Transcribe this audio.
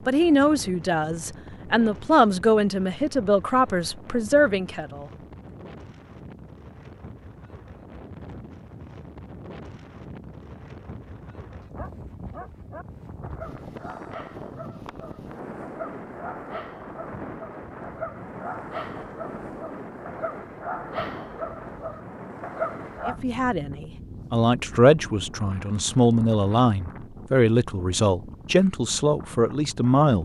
but he knows who does, and the plums go into Mehitabil Cropper's preserving kettle. If he had any. A light dredge was tried on a small manila line. Very little result. Gentle slope for at least a mile.